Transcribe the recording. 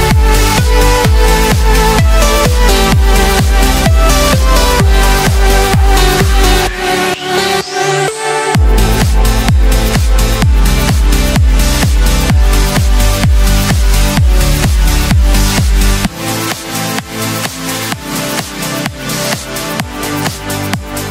(no speech)